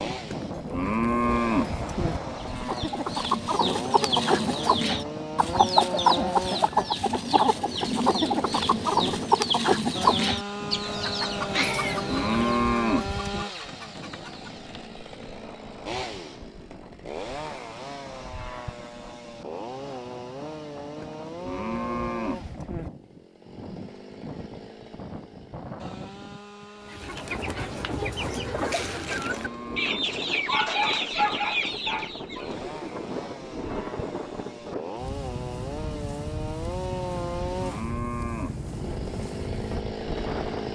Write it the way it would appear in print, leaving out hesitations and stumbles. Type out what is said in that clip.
(no speech)